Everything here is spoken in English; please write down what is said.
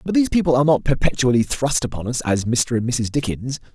But these people are not perpetually thrust upon us as Mr. and Mrs. Dickens.